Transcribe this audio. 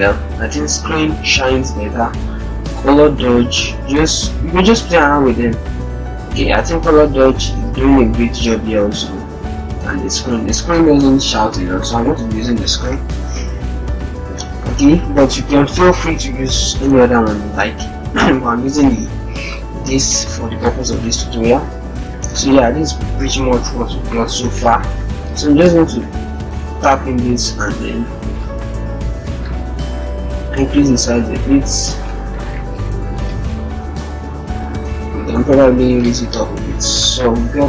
I think screen shines better. Color dodge, you can just play around with them. Okay, I think color dodge is doing a great job here also. And the screen doesn't shout a lot, so I'm going to be using the screen. Okay, but you can feel free to use any other one you like. I'm using this for the purpose of this tutorial. So yeah, this is pretty much what we got so far. So I'm just going to tap in this and then increase the size a bit. You can probably raise it up a bit. So we got